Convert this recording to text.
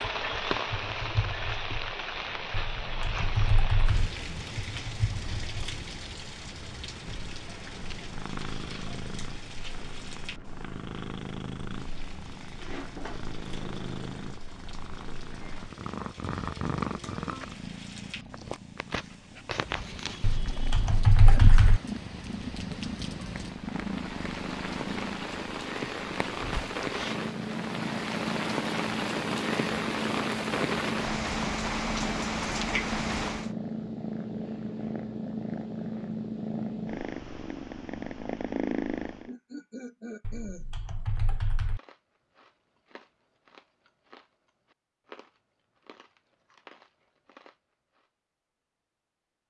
(no speech)